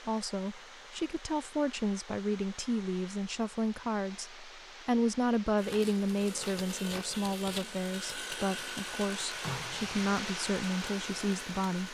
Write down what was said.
Also, she could tell fortunes by reading tea leaves and shuffling cards, and was not above aiding the maidservants in their small love affairs, but, of course, she cannot be certain until she sees the body.